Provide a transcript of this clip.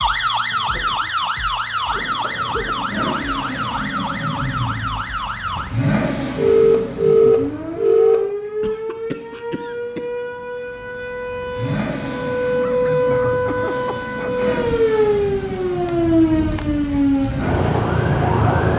(no speech)